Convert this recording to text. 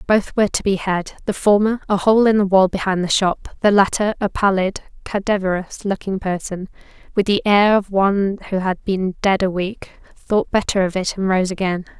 Both were to be had, the former a hole in the wall behind the shop, the latter a pallid, cadaverous-looking person, with the air of one who had been dead a week, thought better of it and rose again.